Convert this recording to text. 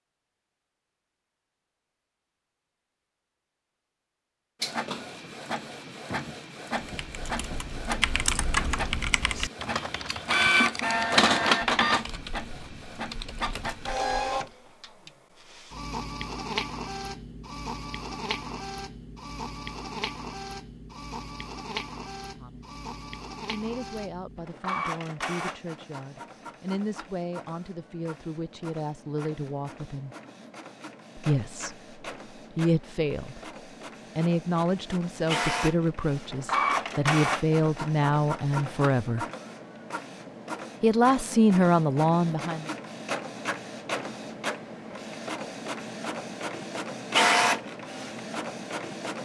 He made his way out by the front door and through the churchyard, and in this way onto the field through which he had asked Lily to walk with him. Yes, he had failed, and he acknowledged to himself with bitter reproaches that he had failed now and forever. He had last seen her on the lawn behind the